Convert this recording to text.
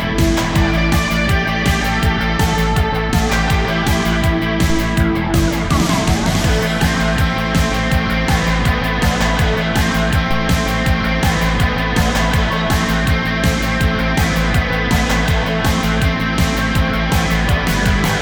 (no speech)